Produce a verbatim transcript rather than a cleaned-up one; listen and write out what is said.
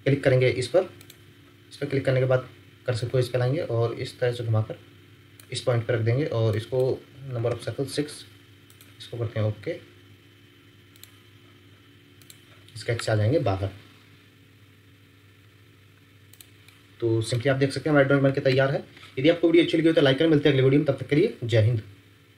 Click करेंगे इस पर। इस पर क्लिक करने के बाद कर्सर को इस पर लाएंगे और इस तरह से घुमाकर इस पॉइंट पर रख देंगे और इसको नंबर ऑफ सर्कल सिक्स, इसको करते हैं ओके। स्केच से आ जाएंगे बाहर। तो सिंपली आप देख सकते हैं हमारा ड्राइंग बन के तैयार है। यदि आपको वीडियो अच्छी लगी हो तो लाइक करें। मिलते हैं अगले वीडियो में, तब तक के लिए जय हिंद।